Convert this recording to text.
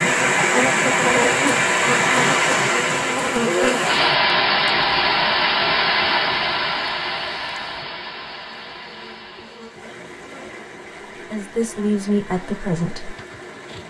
As this leaves me at the present.